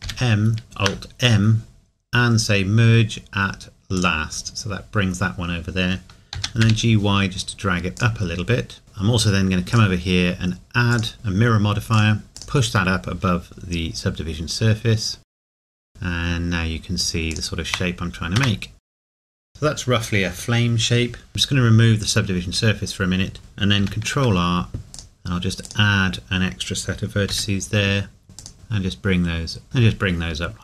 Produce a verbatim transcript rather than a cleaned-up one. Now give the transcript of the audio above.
M, Alt M, and say merge at last. So that brings that one over there. And then G Y just to drag it up a little bit. I'm also then going to come over here and add a mirror modifier, push that up above the subdivision surface. And now you can see the sort of shape I'm trying to make. So that's roughly a flame shape. I'm just going to remove the subdivision surface for a minute and then Control R, and I'll just add an extra set of vertices there and just bring those and just bring those up.